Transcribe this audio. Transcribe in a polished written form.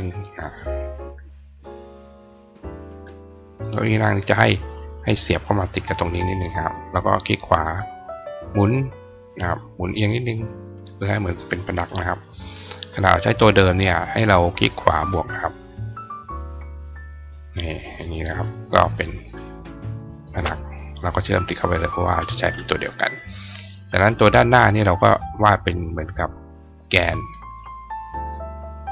แล้วอีกอย่างจะให้เสียบเข้ามาติดกับตรงนี้นิดนึงครับแล้วก็คลิกขวาหมุนนะครับหมุนเอียงนิดนึงเพื่อให้เหมือนเป็นปลั๊กนะครับขณะเราใช้ตัวเดิมเนี่ยให้เราคลิกขวาบวกนะครับนี่อย่างนี้นะครับก็เป็นปลั๊กเราก็เชื่อมติดเข้าไปเลยเพราะว่าจะใช้เป็นตัวเดียวกันจากนั้นตัวด้านหน้านี่เราก็วาดเป็นเหมือนกับแกน